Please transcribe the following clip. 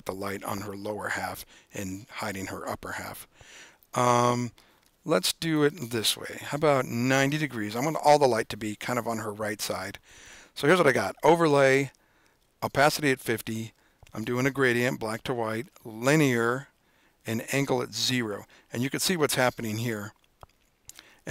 the light on her lower half and hiding her upper half. Let's do it this way. How about 90 degrees? I want all the light to be kind of on her right side. So here's what I got. Overlay, opacity at 50. I'm doing a gradient, black to white, linear, and angle at 0. And you can see what's happening here.